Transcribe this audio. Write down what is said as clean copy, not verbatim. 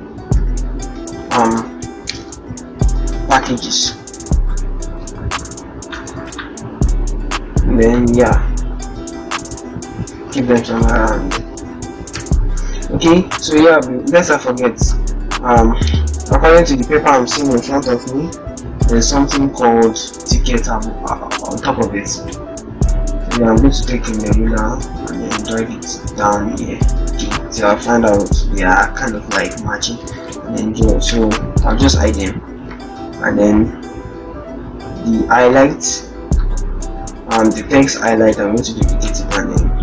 packages. Then yeah, keep them somewhere around. Okay, so yeah, let's not forget, according to the paper I'm seeing in front of me, there's something called ticket on top of it. So yeah, I'm going to take a menu now and then drag it down here till I find out they are kind of like matching, and then so I'll just hide them. And then the highlight, the text highlight, I'm going to duplicate it and then